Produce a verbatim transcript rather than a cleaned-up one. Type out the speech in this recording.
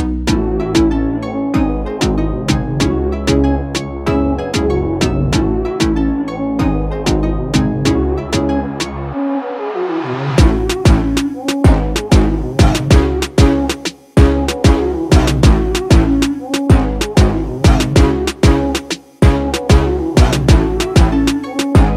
(no speech)